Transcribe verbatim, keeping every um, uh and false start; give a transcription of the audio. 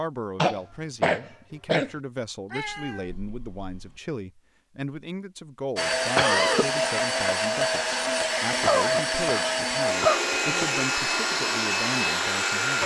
harbor of Valparaiso, he captured a vessel richly laden with the wines of Chile, and with ingots of gold valued at thirty-seven thousand ducats. Afterward, he pillaged the town, which had been precipitately abandoned by its inhabitants.